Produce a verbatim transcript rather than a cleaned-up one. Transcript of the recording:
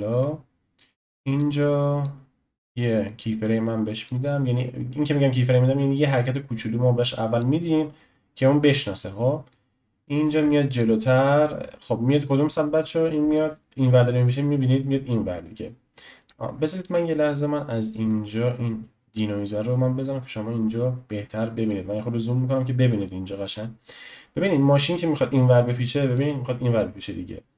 اینجا یه کی فریم من بهش میدم، یعنی این که میگم کی فریم میدم یعنی یه حرکت کوچولو ما بهش اول میدیم که اون بشناسه. خب اینجا میاد جلوتر، خب میاد کدوم سمت بچه‌ها؟ این میاد این ور داره میشه، میبینید میاد این ور دیگه. بذارید من یه لحظه من از اینجا این دینامیزر رو من بزنم که شما اینجا بهتر ببینید. من خود زوم میکنم که ببینید اینجا قشنگ. ببینید ماشین که میخواد این ور بپیچه، ببینید میخواد این ور بپیچه دیگه.